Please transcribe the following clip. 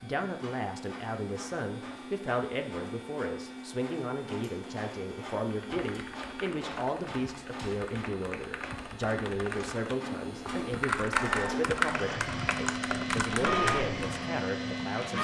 Down at last and out in the sun, we found Edward before us, swinging on a gate and chanting a farmyard ditty in which all the beasts appear in due order, jargoning their several tones, and every verse begins with a couplet. As the morning wind will scatter the clouds of